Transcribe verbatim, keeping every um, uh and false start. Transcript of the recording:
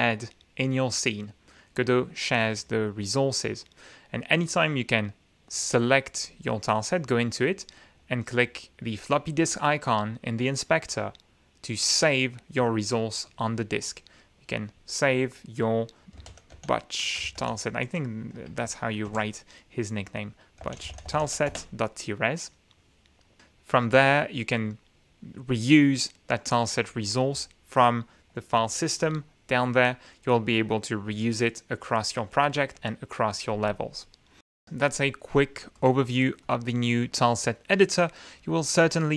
add in your scene. Godot shares the resources. And anytime you can select your tileset, go into it, and click the floppy disk icon in the inspector to save your resource on the disk. You can save your Butch tileset. I think that's how you write his nickname, Butch tileset.tres. From there, you can reuse that tileset resource from the file system down there. You'll be able to reuse it across your project and across your levels. That's a quick overview of the new tileset editor. You will certainly